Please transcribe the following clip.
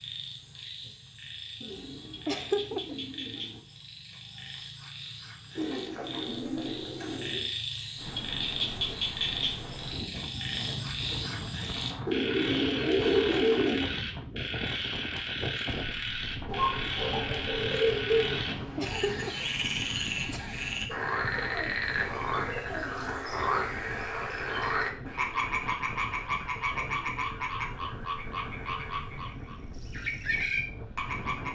(no speech)